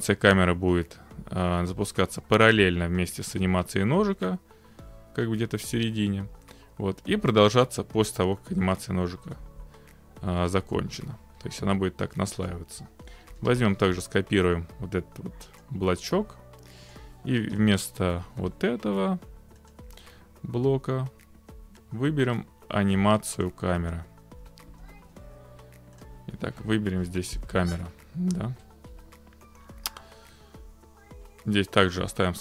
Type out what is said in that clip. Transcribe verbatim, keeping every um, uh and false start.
камера будет э, запускаться параллельно вместе с анимацией ножика, как бы где-то в середине. Вот, и продолжаться после того, как анимация ножика э, закончена. То есть она будет так наслаиваться. Возьмем также, скопируем вот этот вот блочок. И вместо вот этого блока выберем анимацию камеры. Итак, выберем здесь камера. Да. Здесь также оставим